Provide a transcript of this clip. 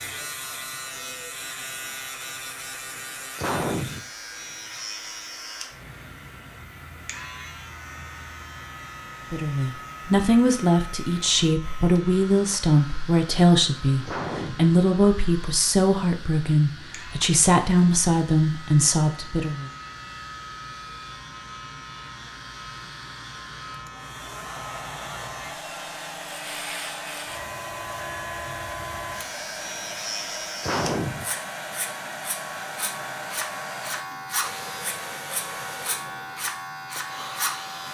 Bitterly. Nothing was left to each sheep but a wee little stump where a tail should be, and Little Bo Peep was so heartbroken that she sat down beside them and sobbed bitterly.